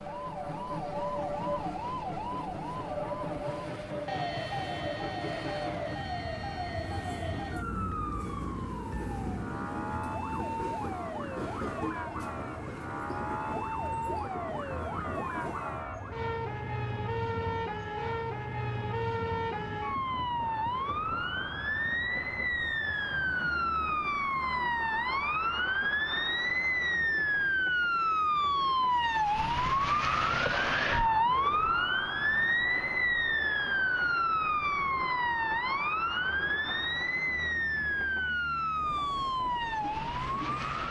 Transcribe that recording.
(no speech)